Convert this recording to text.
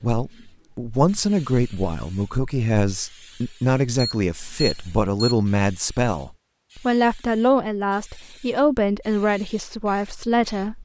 Well, once in a great while, Mukoki has not exactly a fit, but a little mad spell. When left alone at last, he opened and read his wife's letter.